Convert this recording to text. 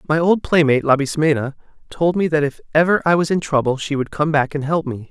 My old playmate Labismena told me that if ever I was in trouble she would come back and help me.